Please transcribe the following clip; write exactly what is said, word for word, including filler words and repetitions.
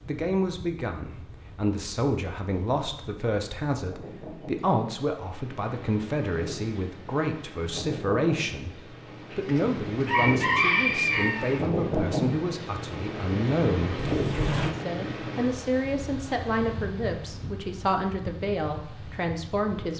The game was begun, and the soldier having lost the first hazard, the odds were offered by the Confederacy with great vociferation, but nobody would run such a risk in favour of a person who was utterly unknown. She said, and the serious and set line of her lips, which he saw under the veil, transformed his